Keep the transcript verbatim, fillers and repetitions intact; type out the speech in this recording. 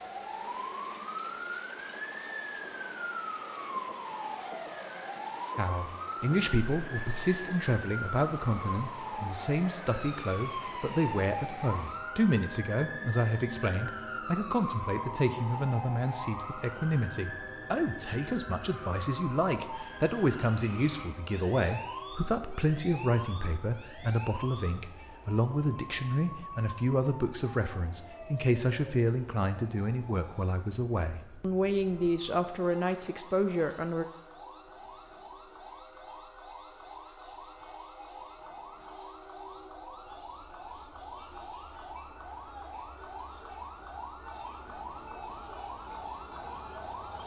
how English people will persist in travelling about the continent in the same stuffy clothes that they wear at home. Two minutes ago, as I have explained, I could contemplate the taking of another man's seat with equanimity. Oh, take as much advice as you like. That always comes in useful to give away. Put up plenty of writing paper and a bottle of ink, along with a dictionary and a few other books of reference, in case I should feel inclined to do any work while I was away. Weighing these after a night's exposure under